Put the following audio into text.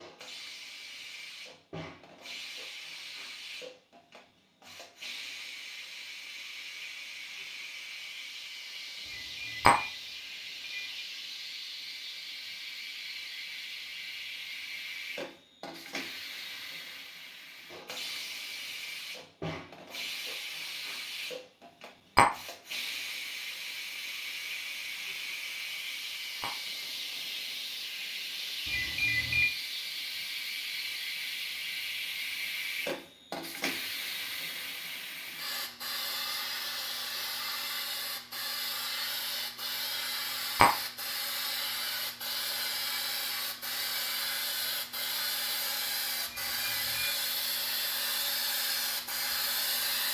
(no speech)